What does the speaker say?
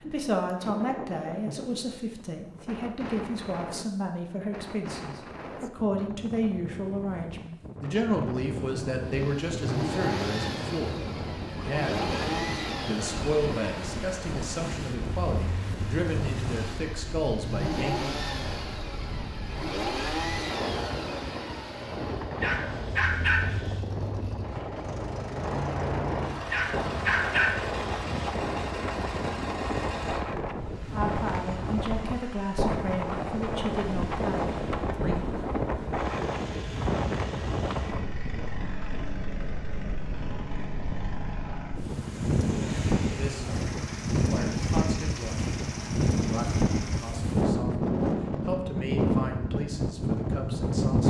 Besides, on that day, as it was the 15th, he had to give his wife some money for her expenses, according to their usual arrangement. The general belief was that they were just as inferior as before. Dad had been spoiled by a disgusting assumption of equality, driven into their thick skulls by Yankee. Our father and Jack had a glass of brandy for which he did not pay. This required constant washing. Rocky, possible software helped to find places for the cups and saucers.